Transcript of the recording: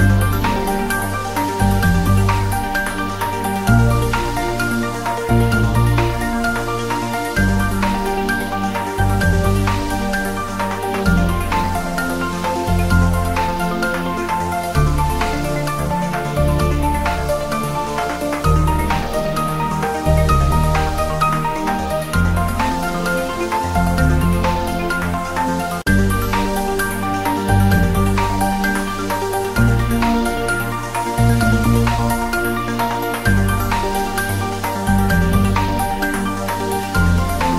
(no speech)